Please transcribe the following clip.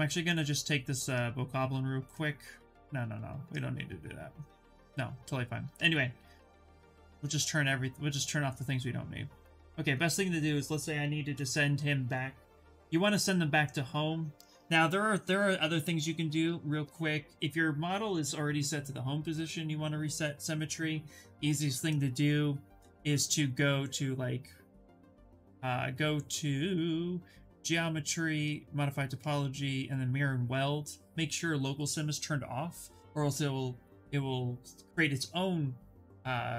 I'm actually gonna just take this Bokoblin real quick. No. We don't need to do that. No, totally fine. Anyway, we'll just turn off the things we don't need. Okay, best thing to do is, let's say I needed to send him back. You want to send them back to home. Now, there are other things you can do real quick. If your model is already set to the home position, you want to reset symmetry. Easiest thing to do is to go to, like, go to geometry, modify topology, and then mirror and weld. Make sure local sim is turned off, or else it will create its own